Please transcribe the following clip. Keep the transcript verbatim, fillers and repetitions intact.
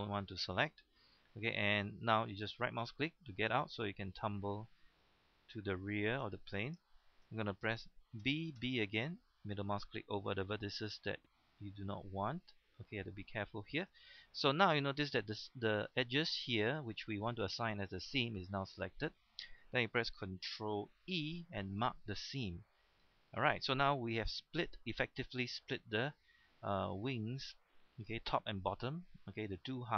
want to select. Okay, and now you just right mouse click to get out, so you can tumble to the rear of the plane. I'm going to press B, B again, middle mouse click over the vertices that you do not want. Okay, you have to be careful here. So now you notice that this, the edges here, which we want to assign as a seam, is now selected. Then you press Control E and mark the seam. Alright, so now we have split, effectively split the uh, wings, okay, top and bottom, okay, the two halves.